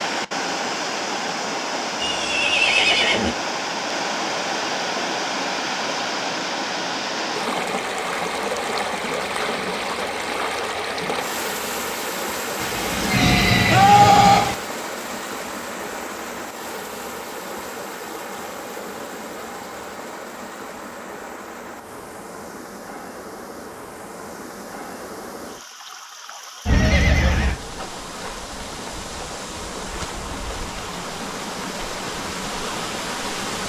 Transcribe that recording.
(no speech)